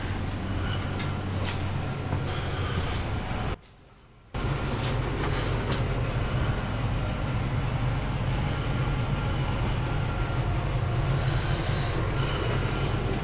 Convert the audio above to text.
(no speech)